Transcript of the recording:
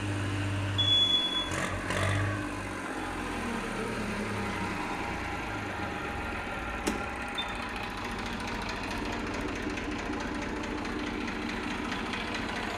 (no speech)